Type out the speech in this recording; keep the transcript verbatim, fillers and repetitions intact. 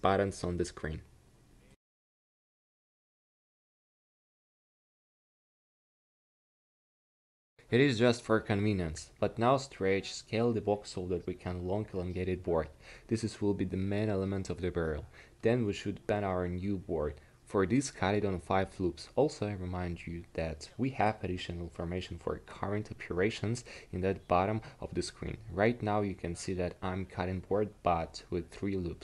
buttons on the screen. It is just for convenience, but now stretch, scale the box so that we can long elongated board. This is, will be the main element of the barrel. Then we should bend our new board. For this, cut it on five loops. Also, I remind you that we have additional information for current operations in that bottom of the screen. Right now you can see that I'm cutting board but with three loops.